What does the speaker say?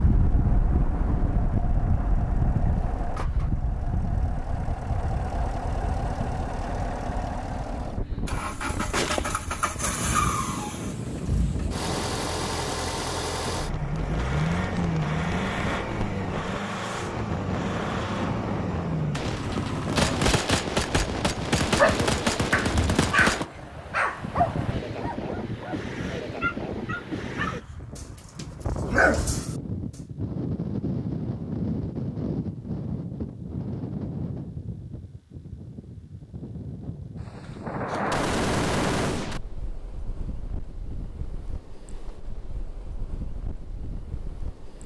(no speech)